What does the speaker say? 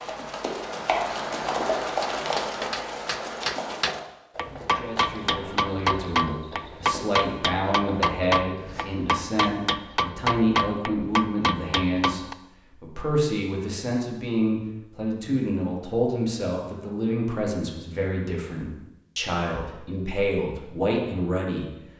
Chastity goes really into a slight bowing of the head in ascent, a tiny eloquent movement of the hands. But Percy, with a sense of being platitudinal, told himself that the living presence was very different. Child, impaled, white and ruddy,